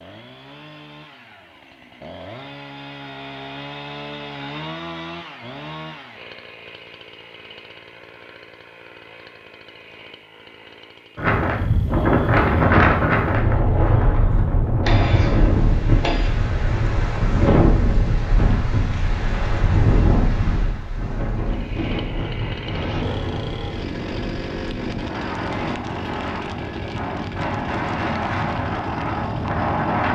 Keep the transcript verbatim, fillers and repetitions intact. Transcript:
(no speech)